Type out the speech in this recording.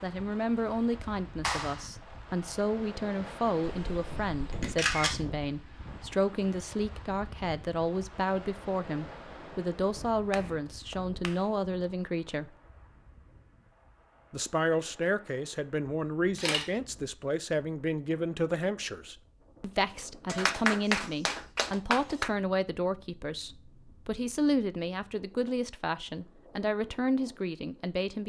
Let him remember only kindness of us, and so we turn a foe into a friend, said Parson Bain, stroking the sleek dark head that always bowed before him, with a docile reverence shown to no other living creature. The spiral staircase had been one reason against this place having been given to the Hampshires. Vexed at his coming into me, and thought to turn away the doorkeepers. But he saluted me after the goodliest fashion, and I returned his greeting and bade him be